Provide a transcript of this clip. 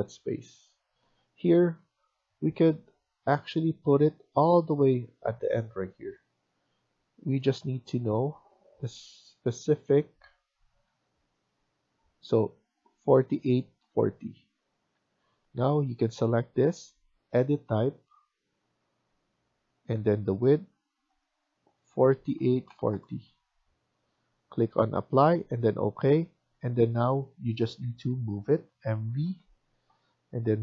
space. Here, we could actually put it all the way at the end right here. We just need to know the specific, so 4840. Now you can select this, edit type, and then the width 4840. Click on apply and then OK, and then now you just need to move it, MV, and then